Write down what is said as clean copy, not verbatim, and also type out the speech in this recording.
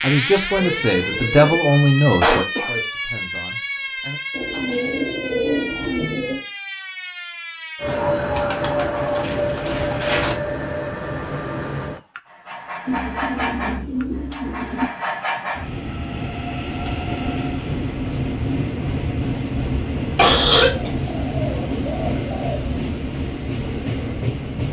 I was just going to say that the devil only knows what Christ depends on, and...